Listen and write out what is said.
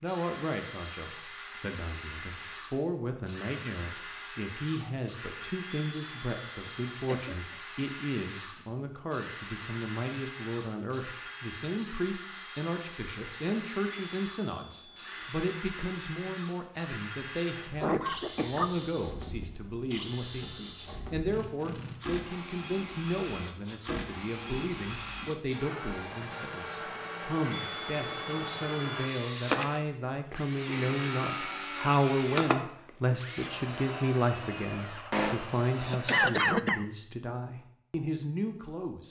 "Thou art right, Sancho," said Don Quixote, "for with a knight errant, if he has but 2 fingers' breadth of good fortune, it is on the cards to become the mightiest lord on earth, the same priests and archbishops and churches and synods; but it becomes more and more evident that they have long ago ceased to believe in what they preach, and therefore they can convince no one of the necessity of believing what they don't believe themselves. Come, death, so subtly veiled that I thy coming know not how or when, lest it should give me life again to find how sweet it is to die." In his new clothes